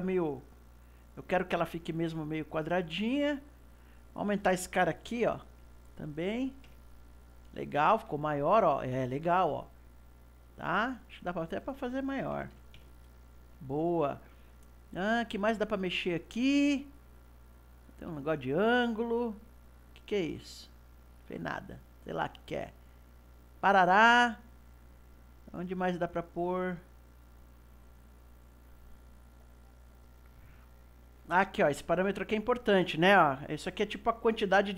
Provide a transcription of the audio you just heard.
meio... Eu quero que ela fique mesmo meio quadradinha. Vou aumentar esse cara aqui, ó. Também. Legal, ficou maior, ó. É, legal, ó. Tá? Acho que dá até pra fazer maior. Boa. Ah, que mais dá pra mexer aqui? Tem um negócio de ângulo. O que é isso? Não tem nada. Sei lá o que é. Parará. Onde mais dá pra pôr? Aqui, ó. Esse parâmetro aqui é importante, né? Ó, isso aqui é tipo a quantidade